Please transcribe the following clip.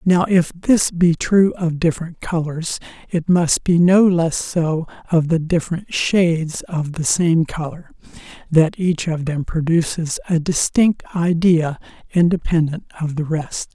Now, if this be true of different colors, it must be no less so of the different shades of the same color, that each of them produces a distinct idea independent of the rest.